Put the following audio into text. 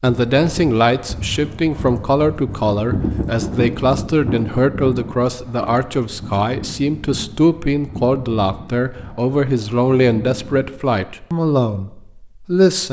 and the dancing lights shifting from color to color as they clustered and hurtled across the arch of sky seemed to stoop in cold laughter over his lonely and desperate flight. "Come alone. Listen.